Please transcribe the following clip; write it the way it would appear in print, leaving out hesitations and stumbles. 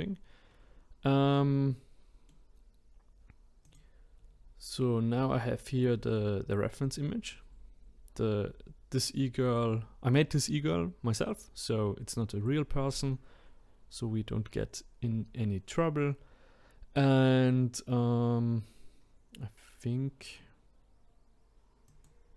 So now I have here the reference image, this e-girl. I made this e-girl myself, so it's not a real person, so we don't get in any trouble. And I think